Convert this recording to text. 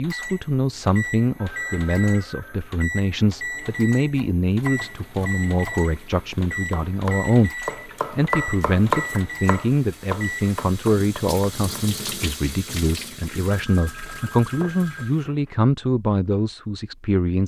useful to know something of the manners of different nations, that we may be enabled to form a more correct judgment regarding our own, and be prevented from thinking that everything contrary to our customs is ridiculous and irrational, a conclusion usually come to by those whose experience